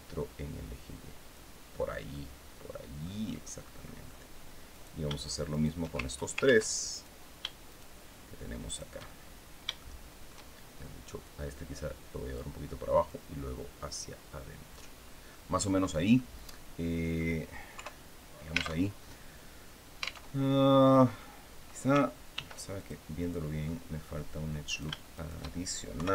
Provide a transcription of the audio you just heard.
registro en elegible. Por ahí exactamente. Y vamos a hacer lo mismo con estos 3 que tenemos acá. De hecho, a este quizá lo voy a dar un poquito para abajo y luego hacia adentro. Más o menos ahí. Digamos ahí. Quizá, sabe que viéndolo bien, me falta un edge loop adicional.